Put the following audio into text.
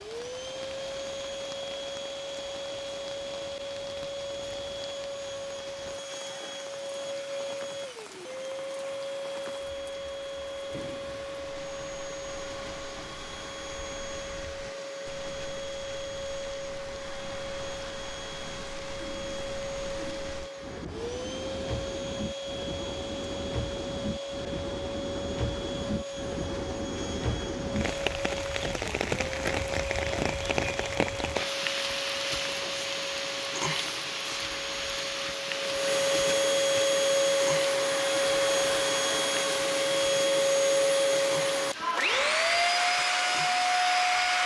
(no speech)